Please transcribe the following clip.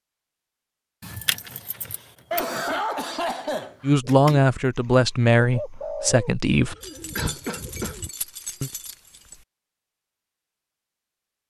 Used long after to blessed Mary, second Eve.